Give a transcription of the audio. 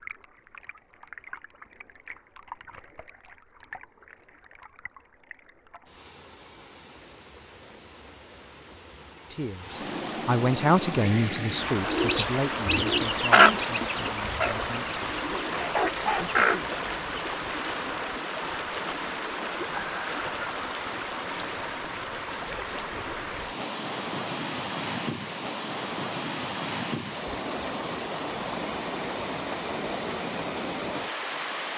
Tears. I went out again into the streets that had lately been so bright and